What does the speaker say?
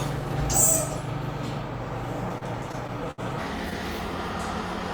(no speech)